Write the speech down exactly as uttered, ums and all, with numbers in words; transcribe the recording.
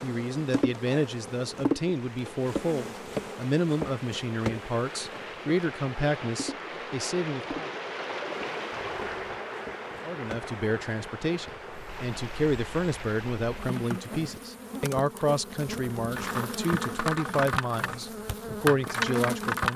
He reasoned that the advantages thus obtained would be fourfold: a minimum of machinery and parts, greater compactness, a saving of power, hard enough to bear transportation, and to carry the furnace burden without crumbling to pieces. Our cross-country march from two to twenty-five miles, according to geological